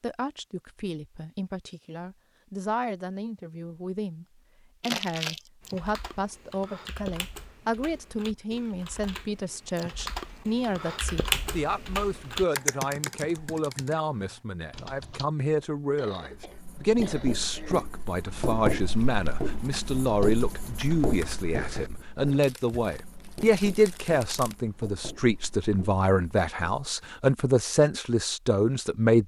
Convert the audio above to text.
The Archduke Philip, in particular, desired an interview with him, and Harry, who had passed over to Calais, agreed to meet him in St. Peter's Church, near that city. The utmost good that I am capable of now, Miss Manette, I have come here to realize. Beginning to be struck by Defarge's manner, Mr. Lorry looked dubiously at him, and led the way. Yet he did care something for the streets that environed that house, and for the senseless stones that made